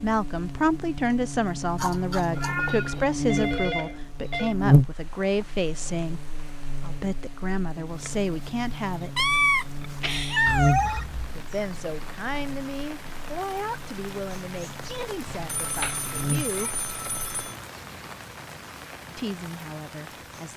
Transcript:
Malcolm promptly turned a somersault on the rug to express his approval, but came up with a grave face, saying, "I'll bet that Grandmother will say we can't have it. You've been so kind to me that I ought to be willing to make any sacrifice for you." Teasing, however, as